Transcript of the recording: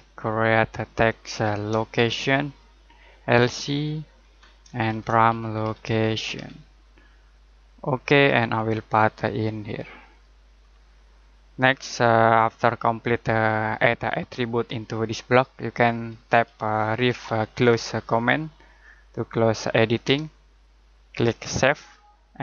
create a text location LC and prom location. Okay, and I will path in here. Next, after complete add attribute into this block, you can tap ref close command to close editing. Click save.